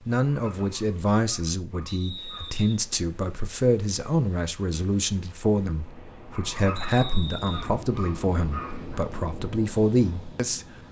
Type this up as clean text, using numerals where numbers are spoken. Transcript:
none of which advices would he attend to, but preferred his own rash resolution before them, which have happened unprofitably for him, but profitably for thee.